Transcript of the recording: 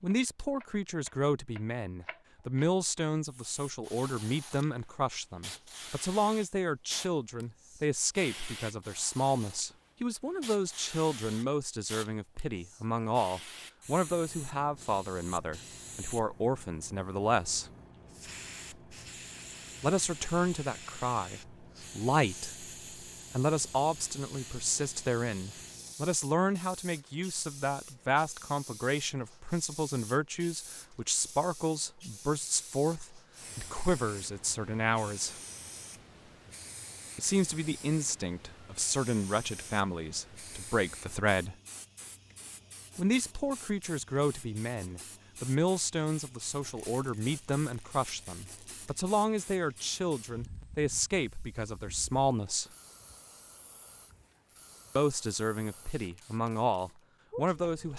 When these poor creatures grow to be men, the millstones of the social order meet them and crush them. But so long as they are children, they escape because of their smallness. He was one of those children most deserving of pity among all, one of those who have father and mother, and who are orphans nevertheless. Let us return to that cry, light, and let us obstinately persist therein. Let us learn how to make use of that vast conflagration of principles and virtues which sparkles, bursts forth, and quivers at certain hours. It seems to be the instinct of certain wretched families to break the thread. When these poor creatures grow to be men, the millstones of the social order meet them and crush them. But so long as they are children, they escape because of their smallness. Most deserving of pity among all, one of those who